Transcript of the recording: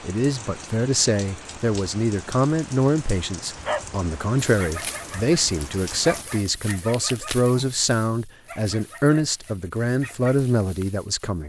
It is but fair to say there was neither comment nor impatience. On the contrary, they seemed to accept these convulsive throes of sound as an earnest of the grand flood of melody that was coming.